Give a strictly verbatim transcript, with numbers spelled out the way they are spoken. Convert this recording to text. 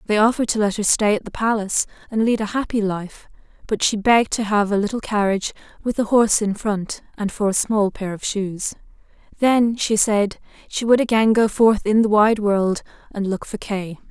They offered to let her stay at the palace and lead a happy life, but she begged to have a little carriage with a horse in front and for a small pair of shoes. Then, she said, she would again go forth in the wide world and look for Kay.